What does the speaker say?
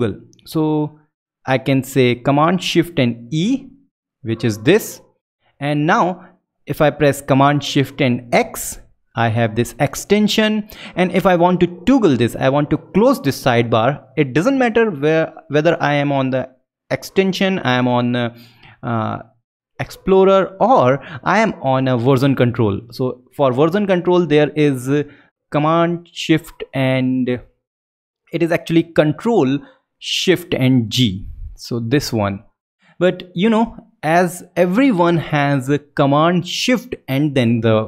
well. So I can say Command Shift and E, which is this, and now if I press Command Shift and X, I have this extension. And if I want to toggle this, I want to close this sidebar, it doesn't matter whether I am on the extension, I am on Explorer, or I am on a version control. So for version control there is Command Shift and it is actually Control Shift and G, so this one. But you know, as everyone has a Command Shift and then the